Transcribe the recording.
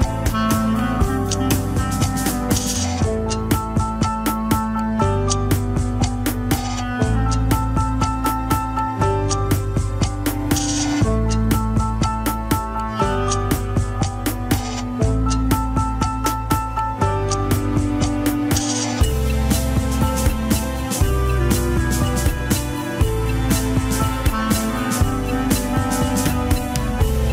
(no speech)